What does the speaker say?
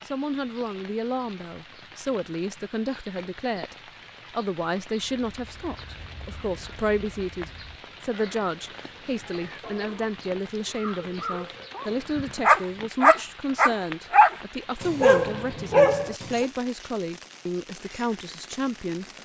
Someone had rung the alarm bell, so at least the conductor had declared. Otherwise they should not have stopped. Of course, pray be seated, said the judge, hastily, and evidently a little ashamed of himself. The little detective was much concerned at the utter want of reticence displayed by his colleague. As the Countess's champion,